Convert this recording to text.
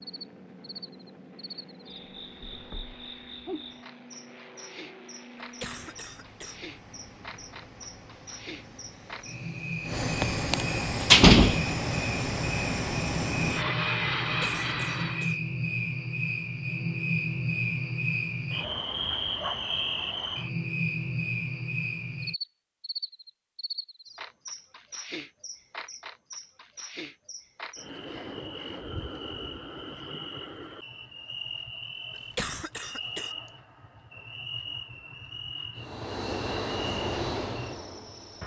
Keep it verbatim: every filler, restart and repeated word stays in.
(no speech)